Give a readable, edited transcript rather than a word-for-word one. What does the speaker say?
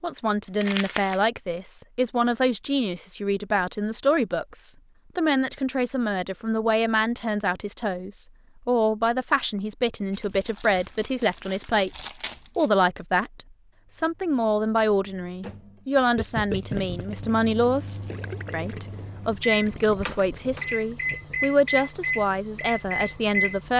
What's wanted in an affair like this is one of those geniuses you read about in the storybooks. The men that can trace a murder from the way a man turns out his toes, or by the fashion he's bitten into a bit of bread that he's left on his plate, or the like of that. Something more than by ordinary, you'll understand me to mean, Mr. Moneylaws. Great. Of James Gilverthwaite's history, we were just as wise as ever at the end of the first